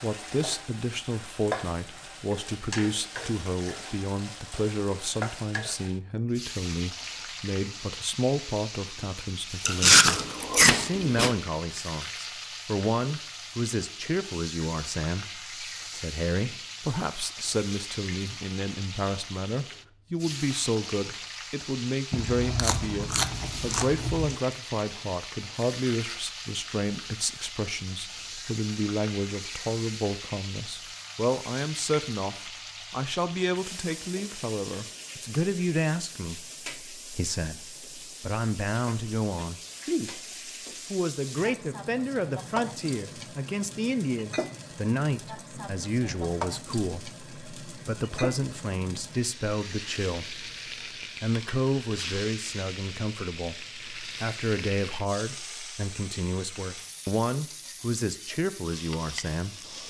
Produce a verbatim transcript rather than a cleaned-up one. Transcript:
What this additional fortnight was to produce to her beyond the pleasure of sometimes seeing Henry Tilney made but a small part of Catherine's speculation. You sing melancholy songs, for one who is as cheerful as you are, Sam, said Harry. Perhaps, said Miss Tilney in an embarrassed manner, you would be so good. It would make me very happy if a grateful and gratified heart could hardly res restrain its expressions within the language of tolerable calmness. Well, I am certain of. I shall be able to take leave, however. It's good of you to ask me, he said, but I'm bound to go on. He, who was the great defender of the frontier against the Indians. The night, as usual, was cool, but the pleasant flames dispelled the chill, and the cove was very snug and comfortable after a day of hard and continuous work. One who is as cheerful as you are, Sam,